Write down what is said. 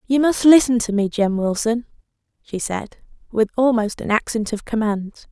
"You must listen to me, Jem Wilson," she said, with almost an accent of command.